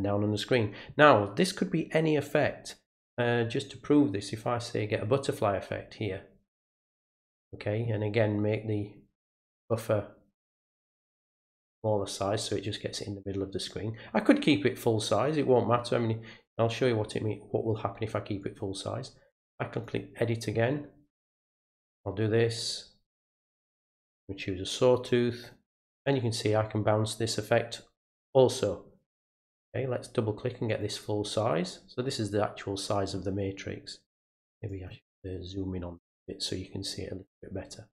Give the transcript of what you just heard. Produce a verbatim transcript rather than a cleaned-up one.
down on the screen. Now, this could be any effect. Uh, just to prove this, if I say get a butterfly effect here, okay, and again make the buffer smaller size so it just gets it in the middle of the screen. I could keep it full size, it won't matter. I mean, I'll show you what it mean, what will happen if I keep it full size. I can click edit again. I'll do this. We choose a sawtooth, and you can see I can bounce this effect also. Okay, let's double click and get this full size. So this is the actual size of the matrix. Maybe I should uh, zoom in on it so you can see it a little bit better.